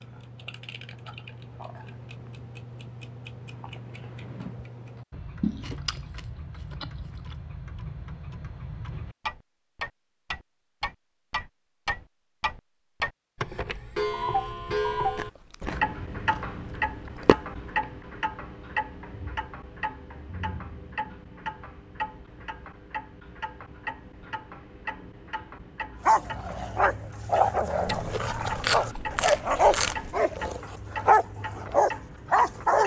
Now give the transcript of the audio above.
(no speech)